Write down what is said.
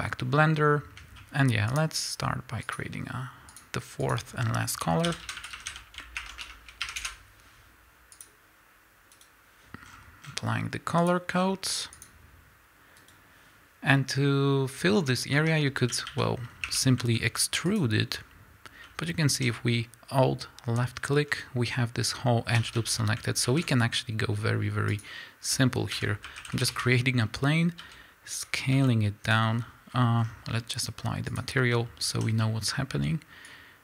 back to Blender, and yeah, let's start by creating the fourth and last color. Applying the color codes. And to fill this area, you could, well, simply extrude it. But you can see if we Alt left click, we have this whole edge loop selected. So we can actually go very, very simple here. I'm just creating a plane, scaling it down. Let's just apply the material so we know what's happening.